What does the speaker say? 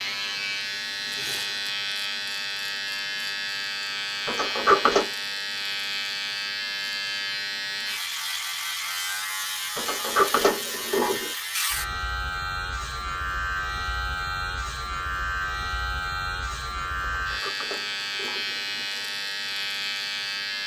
(no speech)